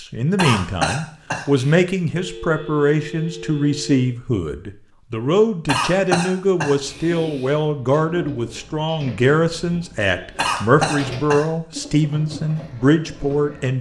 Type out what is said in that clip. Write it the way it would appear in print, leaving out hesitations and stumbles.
in the meantime, was making his preparations to receive Hood. The road to Chattanooga was still well guarded with strong garrisons at Murfreesboro, Stevenson, Bridgeport, and